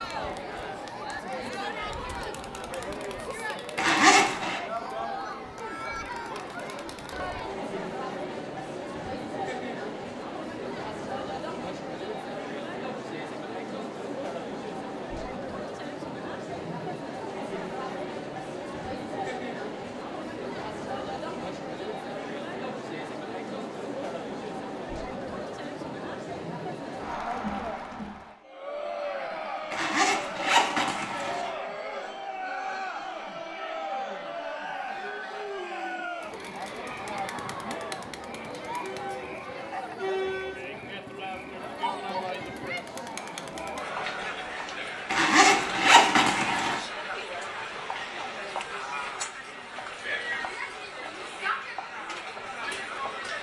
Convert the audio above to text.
(no speech)